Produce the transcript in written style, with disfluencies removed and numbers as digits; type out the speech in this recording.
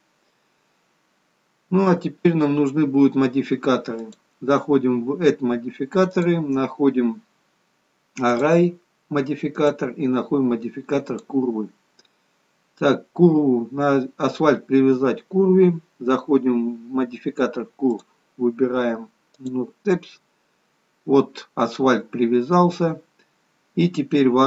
Ну а теперь нам нужны будут модификаторы. Заходим в Add модификаторы, находим Array модификатор и находим модификатор курвы. Так, курву на асфальт привязать к курве. Заходим в модификатор курв, выбираем Node Steps. Вот асфальт привязался. И теперь